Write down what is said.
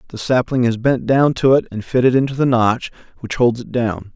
The sapling is bent down to it and fitted into the notch, which holds it down.